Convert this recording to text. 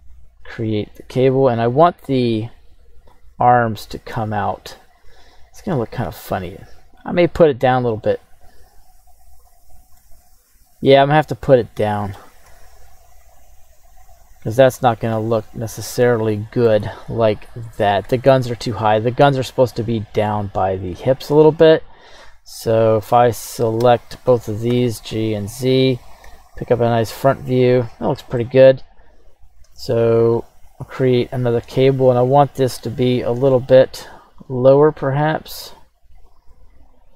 create the cable, and I want the arms to come out. It's going to look kind of funny. I may put it down a little bit. Yeah, I'm going to have to put it down, because that's not going to look necessarily good like that. The guns are too high. The guns are supposed to be down by the hips a little bit. So if I select both of these, G and Z, pick up a nice front view, that looks pretty good. So I'll create another cable, and I want this to be a little bit lower perhaps.